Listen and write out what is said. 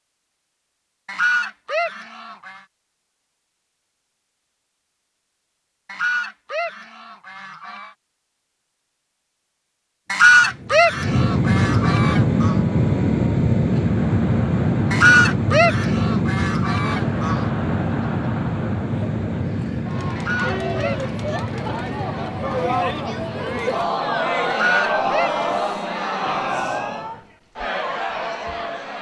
(no speech)